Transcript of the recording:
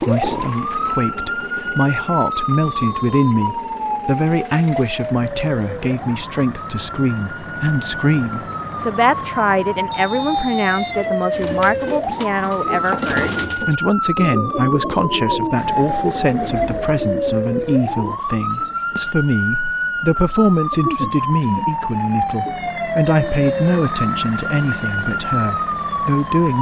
My stomach quaked. My heart melted within me. The very anguish of my terror gave me strength to scream and scream. So Beth tried it, and everyone pronounced it the most remarkable piano ever heard. And once again, I was conscious of that awful sense of the presence of an evil thing. As for me, the performance interested me equally little, and I paid no attention to anything but her, though doing